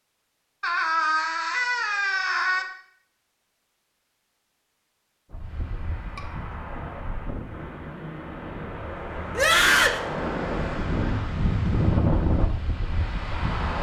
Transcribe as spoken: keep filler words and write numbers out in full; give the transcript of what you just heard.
(no speech)